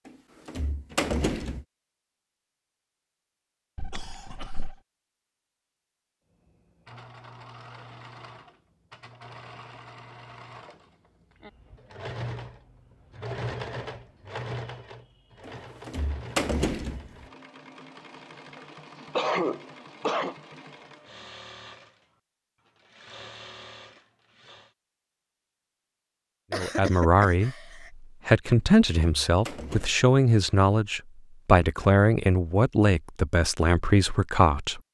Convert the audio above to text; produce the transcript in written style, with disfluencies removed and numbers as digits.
Admirari had contented himself with showing his knowledge by declaring in what lake the best lampreys were caught.